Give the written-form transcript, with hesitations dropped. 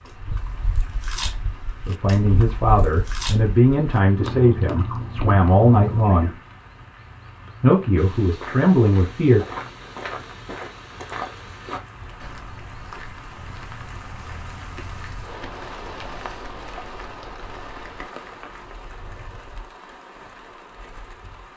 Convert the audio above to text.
of finding his father and of being in time to save him, swam all night long. Pinocchio, who was trembling with fear,